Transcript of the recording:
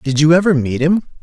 Did you ever meet him?